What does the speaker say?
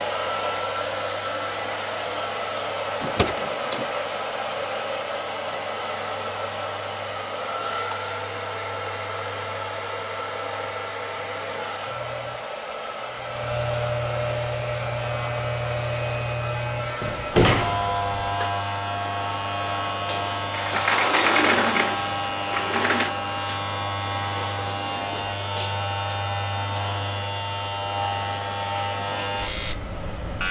(no speech)